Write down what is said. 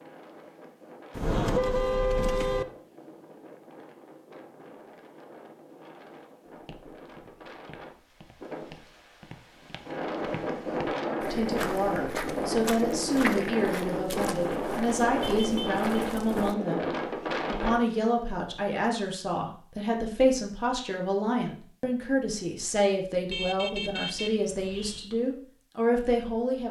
Tinted water, so that it soon the ear would have offended, and as I gazed he found me come among them. Upon a yellow pouch I azure saw, that had the face and posture of a lion. In courtesy, say if they dwell within our city as they used to do, or if they wholly have